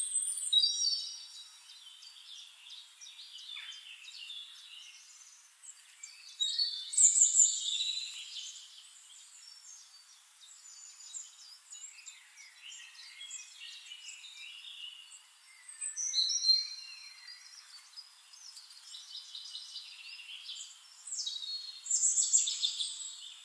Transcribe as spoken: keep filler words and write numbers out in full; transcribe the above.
(no speech)